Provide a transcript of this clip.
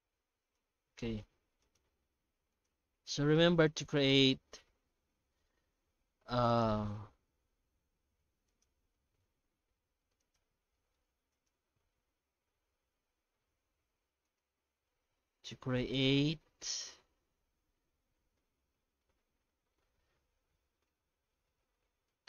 Okay. So remember to create